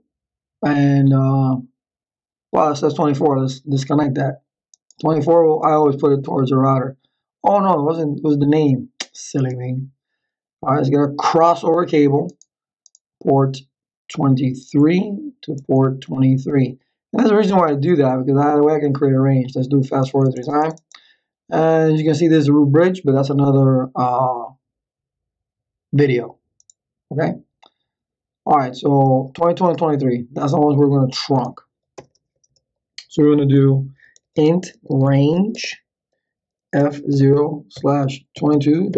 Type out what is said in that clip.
and wow, it says 24. Let's disconnect that. 24. I always put it towards the router. Oh no, it wasn't. It was the name. Silly me. All right, let's get a crossover cable. Port 23 to port 23. And there's a reason why I do that, because that way I can create a range. Let's do fast forward 3 times. And you can see there's a root bridge, but that's another video. Okay. All right. So 22 and 23. That's the ones we're going to trunk. So we're going to do int range f0/22.